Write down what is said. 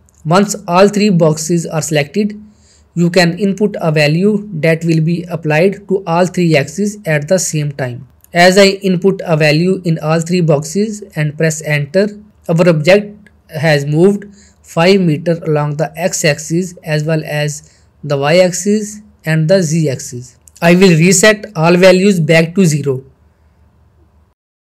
Once all three boxes are selected, you can input a value that will be applied to all three axes at the same time. As I input a value in all three boxes and press enter, our object has moved 5 meters along the x-axis as well as the y-axis and the z-axis. I will reset all values back to 0.